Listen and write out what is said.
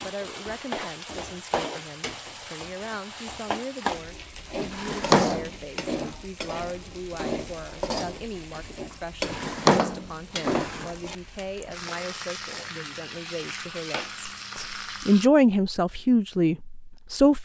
but a recompense was in store for him. Turning around, he saw near the door a beautiful fair face, whose large blue eyes were, without any marked expression, fixed upon him, while the bouquet of Meyer Schurzes was gently raised to her lips. Enjoying himself hugely, so